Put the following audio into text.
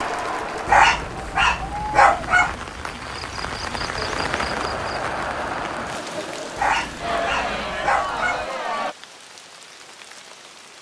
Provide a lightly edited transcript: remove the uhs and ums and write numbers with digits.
(no speech)